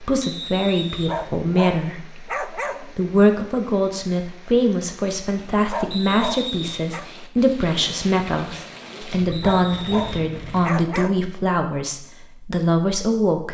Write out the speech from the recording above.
It was a very beautiful mirror, the work of a goldsmith famous for his fantastic masterpieces in the precious metals. And the dawn glittered on the dewy flowers. The lovers awoke